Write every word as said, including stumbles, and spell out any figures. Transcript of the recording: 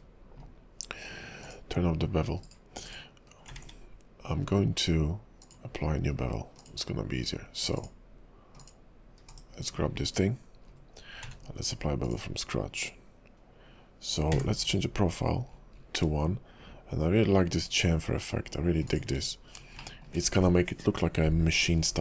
Turn off the bevel. I'm going to apply a new bevel. It's gonna be easier. So let's grab this thing. Let's apply a bevel from scratch. So let's change the profile to one. And I really like this chamfer effect. I really dig this. It's gonna make it look like a machine style.